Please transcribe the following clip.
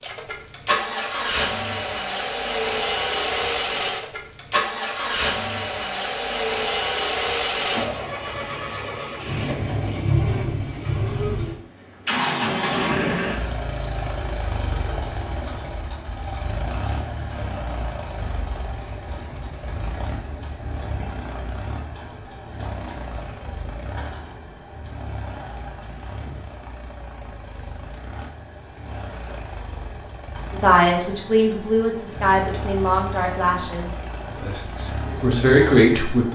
His eyes, which gleamed blue as the sky between long dark lashes. It was very great.